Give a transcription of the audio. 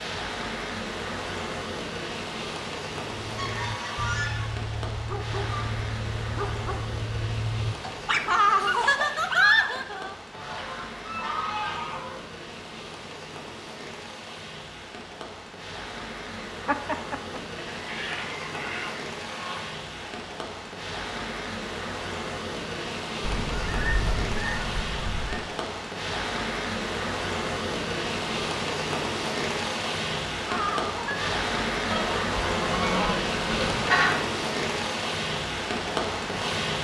(no speech)